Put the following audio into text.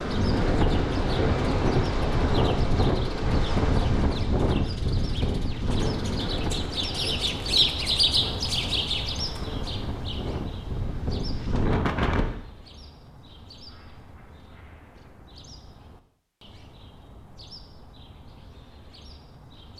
(no speech)